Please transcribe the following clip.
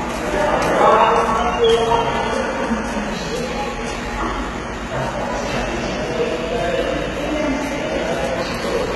(no speech)